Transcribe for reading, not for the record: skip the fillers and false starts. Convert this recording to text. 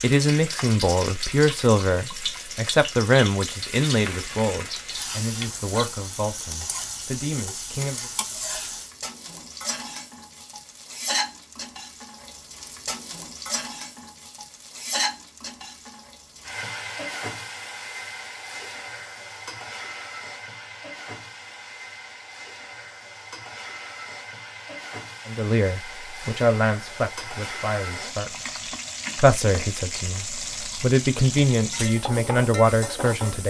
It is a mixing bowl of pure silver, except the rim, which is inlaid with gold, and it is the work of Vulcan, the Deimos, king of the... and the lyre, which our lamps flecked with fiery sparks. "Professor," he said to me, "would it be convenient for you to make an underwater excursion today?"